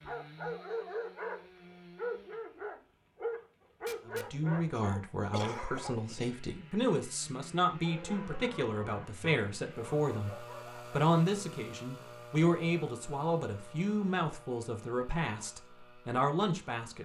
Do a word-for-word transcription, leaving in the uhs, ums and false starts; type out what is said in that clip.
With due regard for our personal safety, canoeists must not be too particular about the fare set before them. But on this occasion, we were able to swallow but a few mouthfuls of the repast, and our lunch basket